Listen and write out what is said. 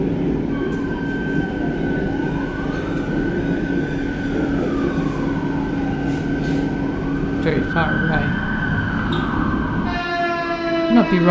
Very far away. Not be right.